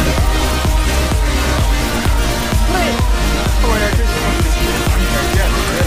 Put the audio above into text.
(no speech)